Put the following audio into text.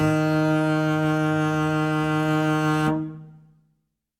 (no speech)